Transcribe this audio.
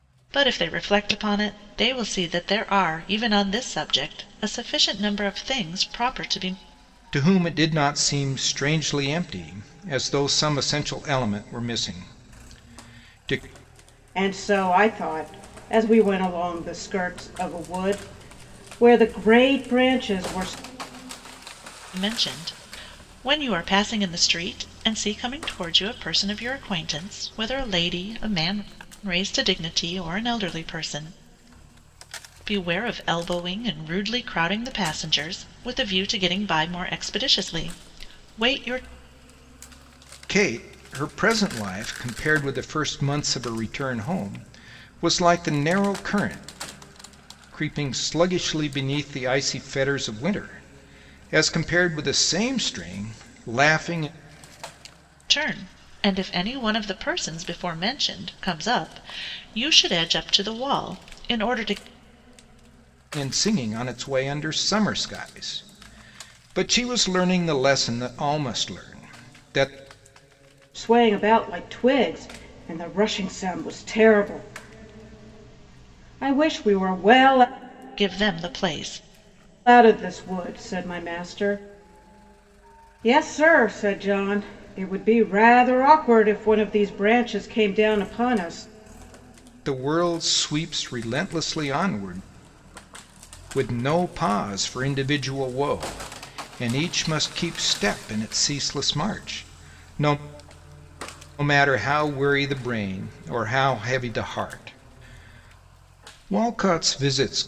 But if they reflect upon it, they will see that there are, even on this subject, a sufficient number of things proper to be to whom it did not seem strangely empty, as though some essential element were missing. And so I thought, as we went along the skirts of a wood, where the great branches were mentioned, when you are passing in the street and see coming towards you a person of your acquaintance, whether a lady, a man raised to dignity, or an elderly person, beware of elbowing and rudely crowding the passengers, with a view to getting by more expeditiously. Wait your... Kate, her present life, compared with the first months of her return home, was like the narrow current, creeping sluggishly beneath the icy fetters of winter, as compared with the same stream, laughing turn. And if any one of the persons before mentioned comes up, you should edge up to the wall, in order to and singing on its way under summer skies. But she was learning the lesson that all must learn, that swaying about like twigs, and the rushing sound was terrible. I wish we were well give them the place out of this wood, said my master. Yes, sir, said John. It would be rather awkward if one of these branches came down upon us. The world sweeps relentlessly onward, with no pause for individual woe, and each must keep step in its ceaseless march, no matter how weary the brain or how heavy the heart. Walcott's visits